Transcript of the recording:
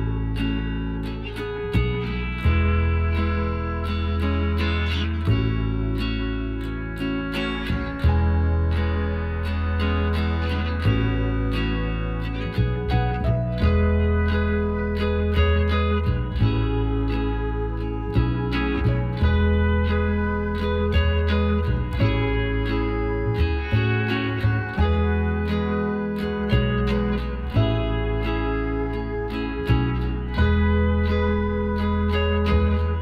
(no speech)